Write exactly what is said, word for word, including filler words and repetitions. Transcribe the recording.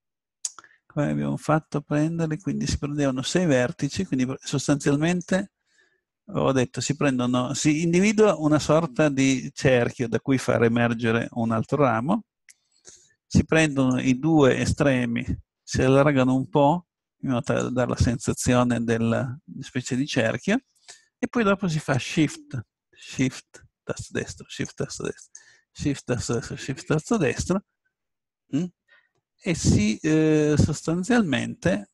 Qua abbiamo fatto prendere, quindi si prendevano sei vertici, quindi sostanzialmente ho detto si prendono, si individua una sorta di cerchio da cui far emergere un altro ramo, si prendono i due estremi, si allargano un po' in modo da dare la sensazione della specie di cerchio, e poi dopo si fa shift, shift, tasto destro, shift, tasto destro, shift, tasto destro, shift, tasto destro, mm? e si eh, sostanzialmente